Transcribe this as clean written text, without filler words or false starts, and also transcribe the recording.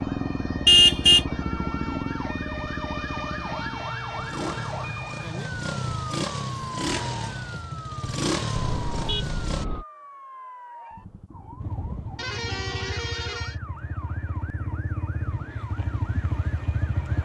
(no speech)